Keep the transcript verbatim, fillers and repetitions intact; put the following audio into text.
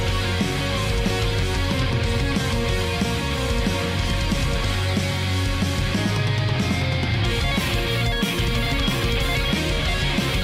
(no speech)